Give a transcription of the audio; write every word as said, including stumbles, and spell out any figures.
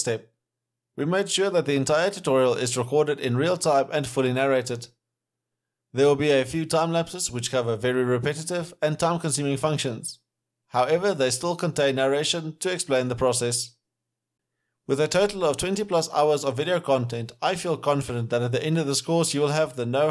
step. We made sure that the entire tutorial is recorded in real time and fully narrated. There will be a few time lapses which cover very repetitive and time-consuming functions. However, they still contain narration to explain the process. With a total of twenty plus hours of video content, I feel confident that at the end of this course you will have the know